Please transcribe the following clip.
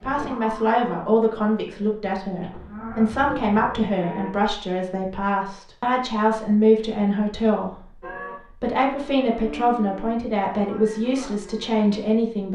Passing Maslova, all the convicts looked at her, and some came up to her and brushed her as they passed. Large house and moved to an hotel. But Agrafena Petrovna pointed out that it was useless to change anything